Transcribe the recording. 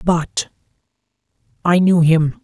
But I knew him.